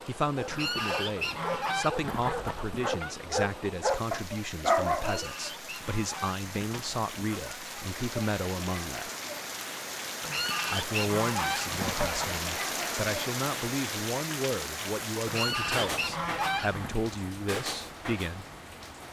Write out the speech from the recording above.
He found the truth in the glade, supping off the provisions exacted as contributions from the peasants, but his eye vainly sought Rita and Cucumetto among them. I forewarn you, Signor Pasquini, that I shall not believe one word of what you are going to tell us. Having told you this, begin.